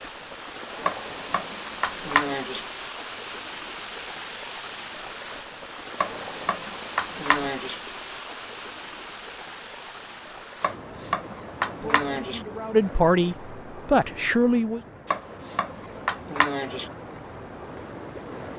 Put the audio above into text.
Just a routed party, but Shirley was